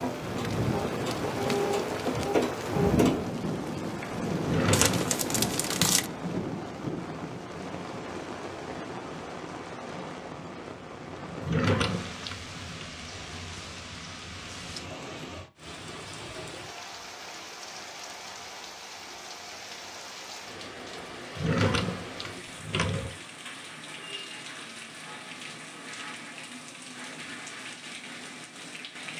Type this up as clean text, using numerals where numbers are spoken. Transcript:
(no speech)